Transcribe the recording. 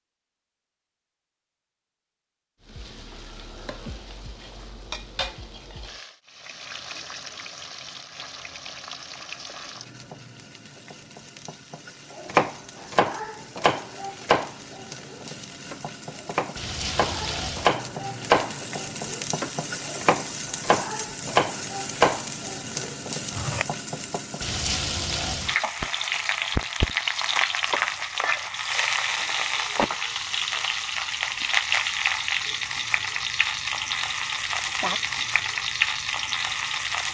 Stop.